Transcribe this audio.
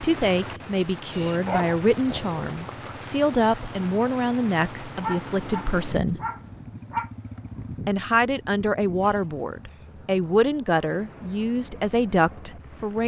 Toothache may be cured by a written charm, sealed up and worn around the neck of the afflicted person. And hide it under a water board, a wooden gutter used as a duct for rain.